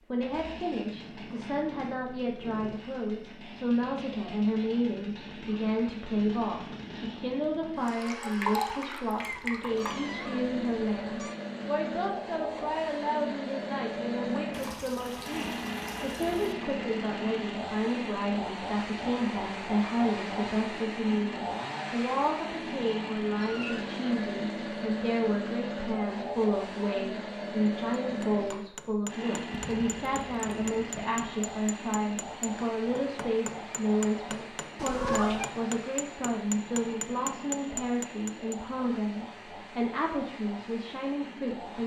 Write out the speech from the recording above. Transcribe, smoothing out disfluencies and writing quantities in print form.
When they had finished, the sun had not yet dried the clothes, so Nausicaa and her maidens began to play ball. She kindled a fire and whipped his flock and gave each year her lamb. For a dove shall cry aloud in the night and awake us from our sleep. The servants quickly got ready the fine bridles that the king had and hired the best of the needles. The walls of the cave were lined with cheeses, and there were great pans full of whey and giant bowls full of milk. And he sat down amongst the ashes by the fire, and for a little space no one spoke. Forth was a great garden filled with blossoming pear trees and pomegranates, and apple trees with shining fruit, and